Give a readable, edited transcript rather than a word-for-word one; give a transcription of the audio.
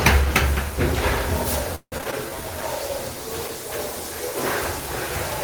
(no speech)